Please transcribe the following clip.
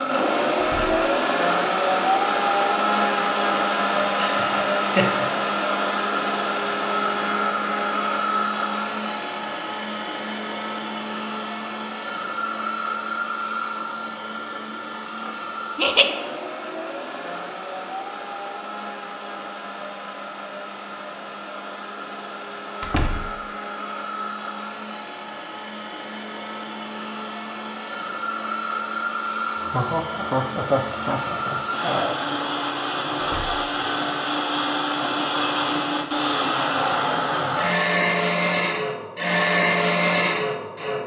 (no speech)